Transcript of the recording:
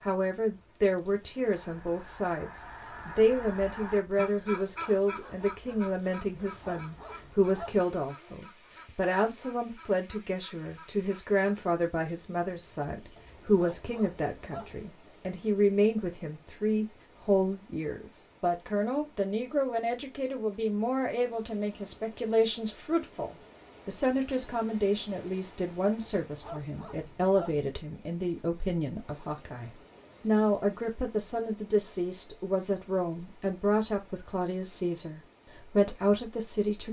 However, there were tears on both sides, they lamenting their brother who was killed, and the king lamenting his son, who was killed also. But Absalom fled to Geshur, to his grandfather by his mother's side, who was king of that country, and he remained with him 3 whole years. "But, Colonel, the Negro when educated will be more able to make his speculations fruitful." The Senator's commendation at least did one service for him. It elevated him in the opinion of Hawkeye. Now Agrippa, the son of the deceased, was at Rome, and brought up with Claudius Caesar, went out of the city to